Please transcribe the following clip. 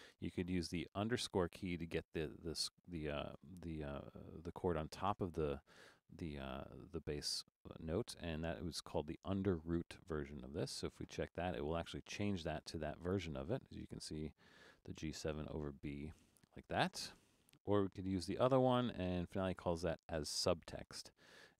You could use the underscore key to get the chord on top of the bass note, and that was called the under root version of this. So if we check that, it will actually change that to that version of it. As you can see, the G7 over B like that. Or we could use the other one, and Finale calls that as subtext.